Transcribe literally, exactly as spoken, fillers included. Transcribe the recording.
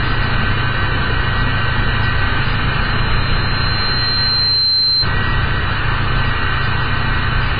(no speech)